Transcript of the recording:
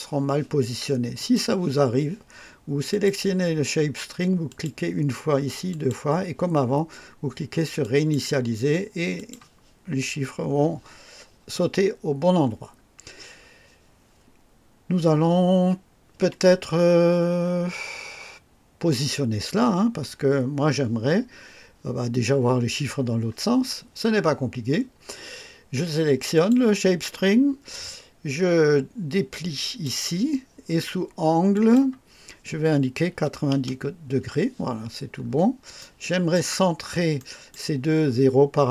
seront mal positionnés. Si ça vous arrive, vous sélectionnez le shape string, vous cliquez une fois ici, 2 fois, et comme avant, vous cliquez sur réinitialiser et les chiffres vont sauter au bon endroit. Nous allons peut-être positionner cela, parce que moi j'aimerais déjà voir les chiffres dans l'autre sens. Ce n'est pas compliqué. Je sélectionne le shape string, je déplie ici et sous angle, je vais indiquer 90 degrés. Voilà, c'est tout bon. J'aimerais centrer ces deux zéros par